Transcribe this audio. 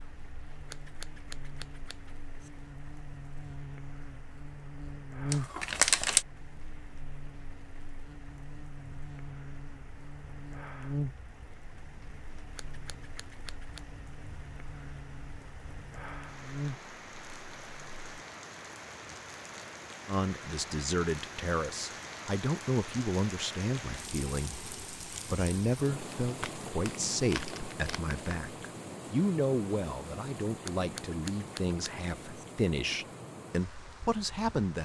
On this deserted terrace, I don't know if you will understand my feeling, but I never felt quite safe at my back. You know well that I don't like to leave things half finished. And what has happened then?